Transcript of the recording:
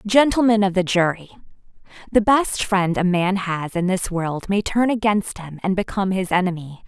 Gentlemen of the jury, the best friend a man has in this world may turn against him and become his enemy.